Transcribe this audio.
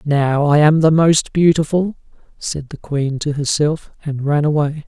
"Now I am the most beautiful," said the queen to herself, and ran away.